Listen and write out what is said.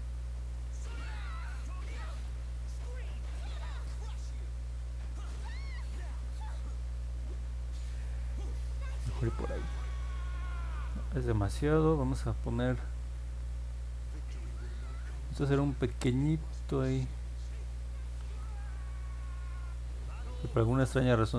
Mejor ir por ahí. Es demasiado. Vamos a poner. Vamos a hacer un pequeñito ahí. Que por alguna extraña razón